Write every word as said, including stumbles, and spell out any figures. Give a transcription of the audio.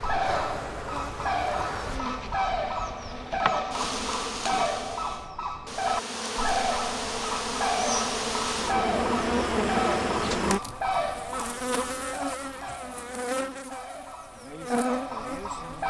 (no speech)